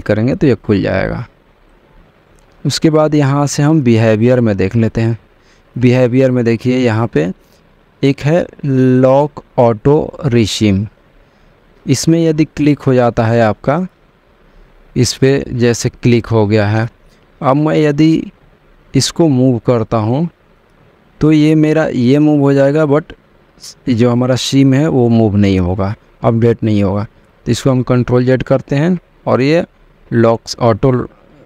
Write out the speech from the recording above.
करेंगे तो ये खुल जाएगा। उसके बाद यहाँ से हम बिहेवियर में देख लेते हैं। बिहेवियर में देखिए यहाँ पे एक है लॉक ऑटो रिसीम। इसमें यदि क्लिक हो जाता है आपका, इस पे जैसे क्लिक हो गया है, अब मैं यदि इसको मूव करता हूँ तो ये मेरा ये मूव हो जाएगा, बट जो हमारा सिम है वो मूव नहीं होगा, अपडेट नहीं होगा। तो इसको हम Ctrl Z करते हैं और ये लॉक्स ऑटो